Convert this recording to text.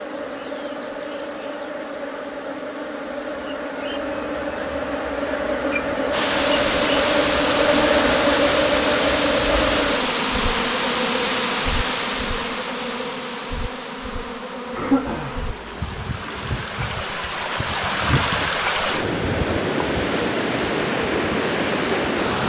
(no speech)